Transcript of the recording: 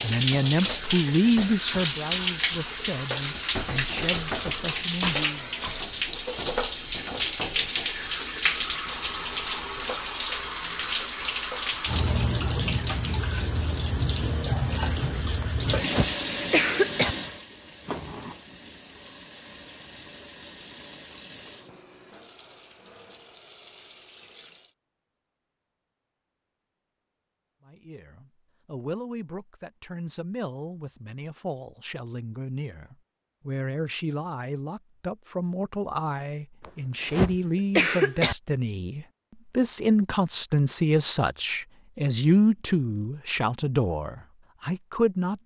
Many a nymph who leagues her brows with sedge, and sheds the freshening dew. My ear, a willowy brook that turns a mill with many a fall, shall linger near, where'er she lie locked up from mortal eye in shady leagues of destiny. This inconstancy is such as you too shalt adore. I could not